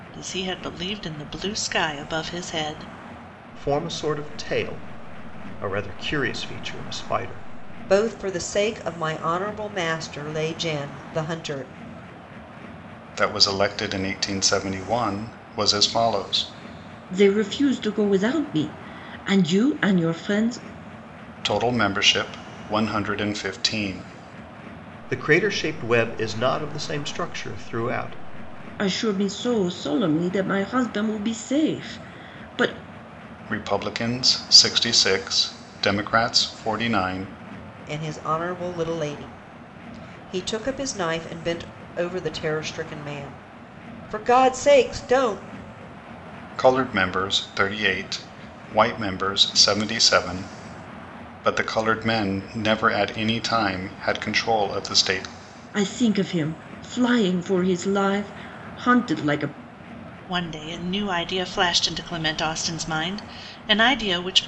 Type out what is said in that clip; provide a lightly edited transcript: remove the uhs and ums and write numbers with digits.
as he had believed in the blue sky above his head. Form a sort of tail, a rather curious feature in a spider. Both for the sake of my honorable master, Lei Jin, the hunter. That was elected in 1871 was as follows. They refused to go without me, and you and your friends? Total membership, 115. The crater-shaped web is not of the same structure throughout. Assure me so solemnly that my husband will be safe, but... Republicans, 66, Democrats, 49. And his honorable little lady. He took up his knife and bent over the terror-stricken man. For God's sakes, don't! Colored members, 38. White members, 77. But the colored men never at any time had control of the state. I think of him, flying for his life, hunted like a... One day a new idea flashed into Clement Austin's mind, an idea which